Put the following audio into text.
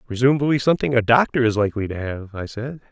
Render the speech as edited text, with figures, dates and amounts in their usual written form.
Presumably something a doctor is likely to have, I said.